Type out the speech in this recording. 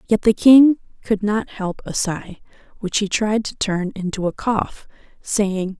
Yet the king could not help a sigh, which he tried to turn into a cough, saying,